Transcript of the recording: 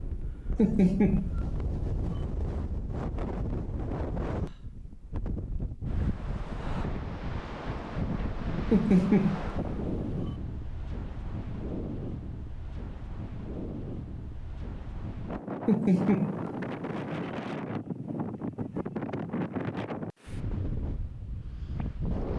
(no speech)